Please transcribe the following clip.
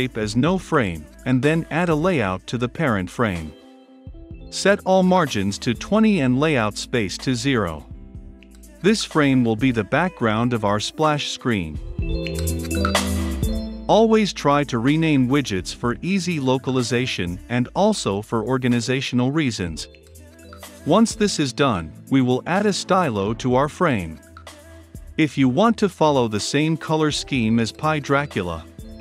shape as no frame, and then add a layout to the parent frame. Set all margins to 20 and layout space to 0. This frame will be the background of our splash screen. Always try to rename widgets for easy localization and also for organizational reasons. Once this is done, we will add a stylo to our frame. If you want to follow the same color scheme as PyDracula,